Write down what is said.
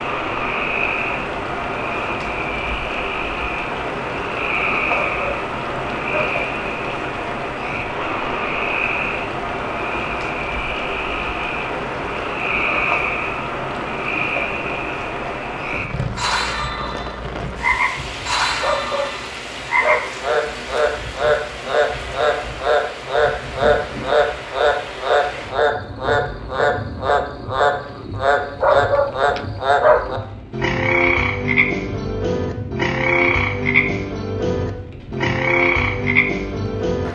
(no speech)